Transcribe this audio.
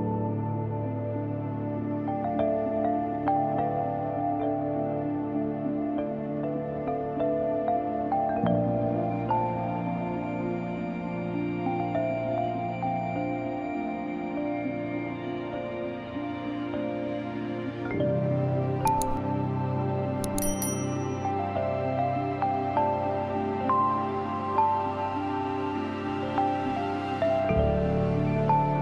(no speech)